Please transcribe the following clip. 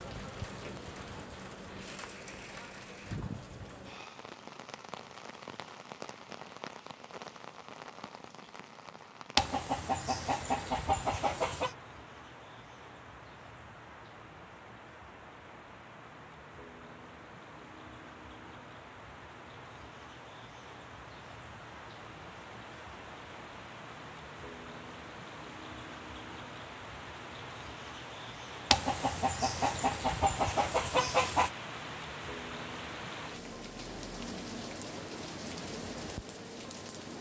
(no speech)